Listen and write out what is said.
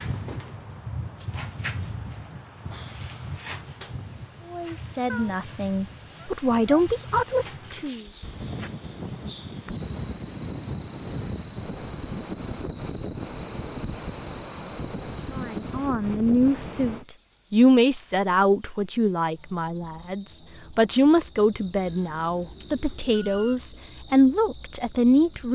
I said nothing. But why don't the other two? Try on the new suit. You may set out what you like, my lads, but you must go to bed now. The potatoes, and looked at the neat